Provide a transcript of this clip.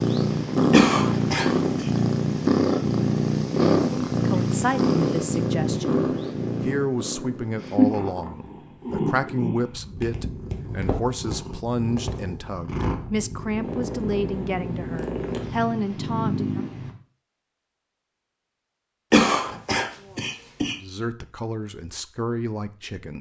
Coinciding with this suggestion, fear was sweeping it all along. The cracking whips bit, and horses plunged and tugged. Miss Cramp was delayed in getting to her, Helen and Tom did not desert the colors and scurry like chickens.